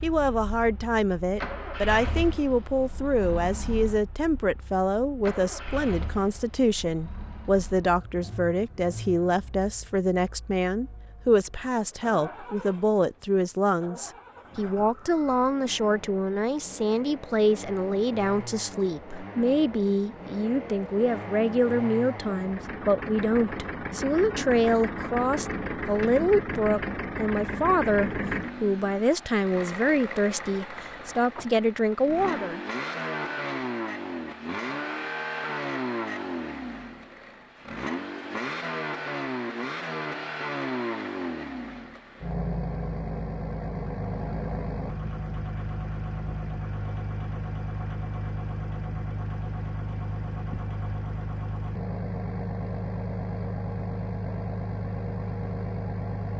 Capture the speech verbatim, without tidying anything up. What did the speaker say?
He will have a hard time of it, but I think he will pull through, as he is a temperate fellow with a splendid constitution," was the doctor's verdict as he left us for the next man, who was past help with a bullet through his lungs. He walked along the shore to a nice sandy place and lay down to sleep. "Maybe you think we have regular meal times, but we don't." Soon the trail crossed a little brook, and my father, who by this time was very thirsty, stopped to get a drink of water.